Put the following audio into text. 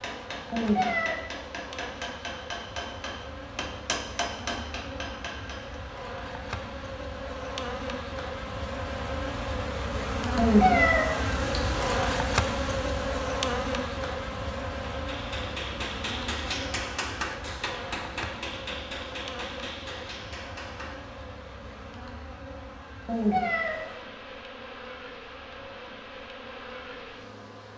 (no speech)